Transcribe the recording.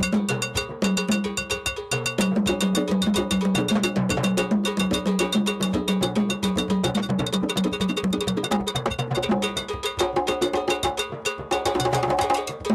(no speech)